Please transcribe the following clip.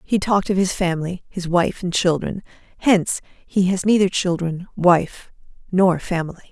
He talked of his family, his wife and children. Hence, he has neither children, wife, nor family.